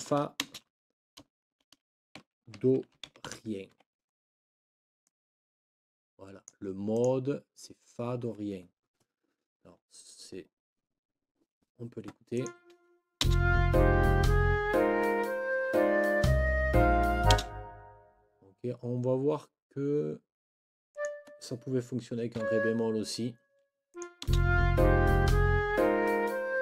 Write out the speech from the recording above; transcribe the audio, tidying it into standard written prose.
alpha do rien. Voilà, le mode, c'est fa do rien. Alors, c'est... On peut l'écouter. Ok, on va voir que ça pouvait fonctionner avec un ré bémol aussi.